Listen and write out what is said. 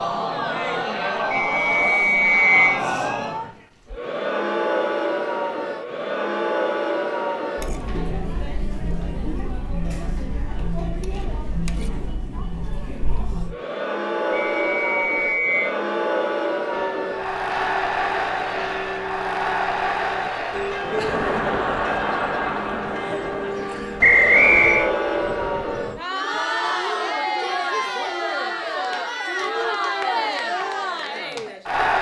(no speech)